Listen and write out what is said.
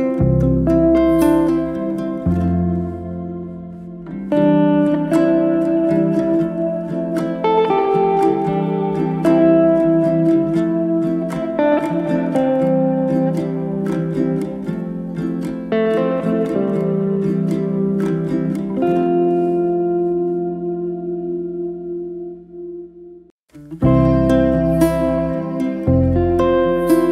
(no speech)